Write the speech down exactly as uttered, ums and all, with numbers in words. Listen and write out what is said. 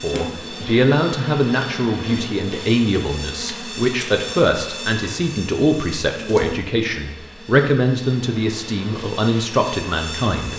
Or be allowed to have a natural beauty and amiableness, which, at first antecedent to all precept or education, recommends them to the esteem of uninstructed mankind.